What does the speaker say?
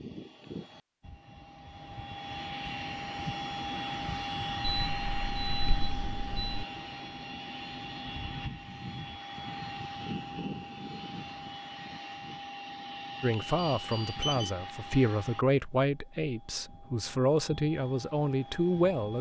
Staying far from the plaza for fear of the great white apes, whose ferocity I was only too well